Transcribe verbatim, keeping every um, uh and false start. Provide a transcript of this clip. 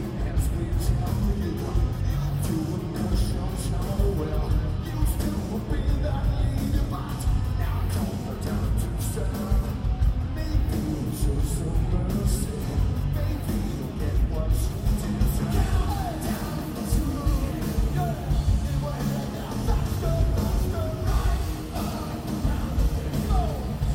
(no speech)